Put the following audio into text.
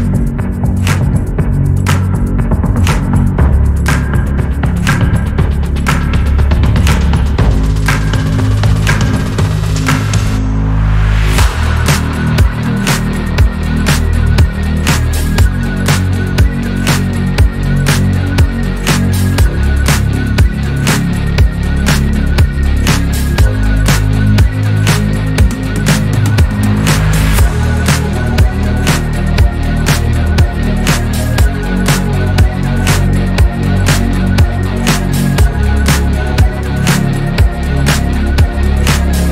(no speech)